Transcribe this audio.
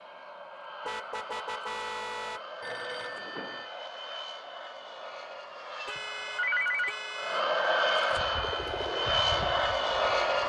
(no speech)